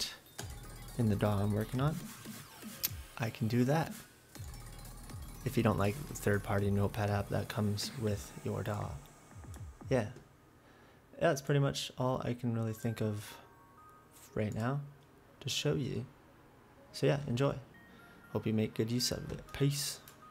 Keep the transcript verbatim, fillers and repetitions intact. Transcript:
that in the D A W I'm working on, I can do that. If you don't like the third-party Notepad app that comes with your D A W. Yeah. Yeah, that's pretty much all I can really think of right now to show you. So yeah, enjoy. Hope you make good use of it. Peace.